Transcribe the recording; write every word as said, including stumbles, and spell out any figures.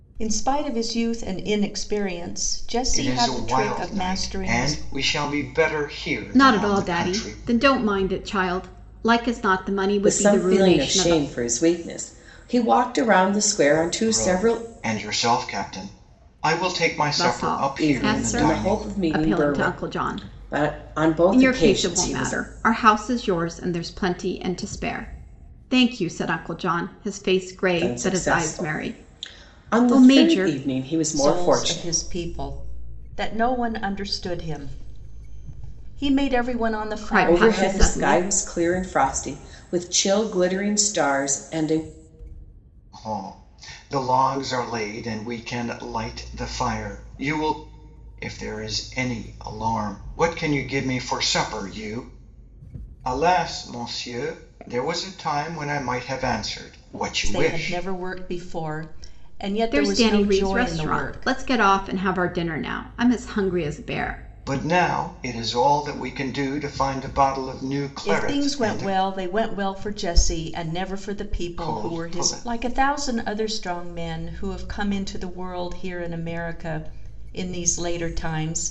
In spite of his youth and inexperience, Jesse had the trick of mastering his... And we shall be better here. Not at all, Daddy. Country. Then don't mind it, child. Like as not, the money would With be the ruination of... With some feeling of shame of for his weakness, he walked around the square onto Road. several... And yourself, Captain. I will take my supper up here in the dining room. In the hope of meeting Berwick. to Uncle John. But on both In your case, it won't matter. Our house is yours, and there's plenty and to spare. Thank you, said Uncle John, his face grave, but his eyes merry. On the well, third Major, evening, he was more fortunate of his people, that no one understood him. He made everyone on the farm. Overhead, the sky was clear and frosty, with chill, glittering stars and a... Oh, the logs are laid, and we can light the fire. You will, if there is any alarm. What can you give me for supper, you? Alas, monsieur, there was a time when I might have answered what you they wish. They had never worked before. And yet There's there was Danny no Reed's joy restaurant. In the work. Let's get off and have our dinner now. I'm as hungry as a bear. But now it is all that we can do to find a bottle of new claret. If things went well, they went well for Jesse, and never for the people who were his. Pullet. Like a thousand other strong men who have come into the world here in America in these later times,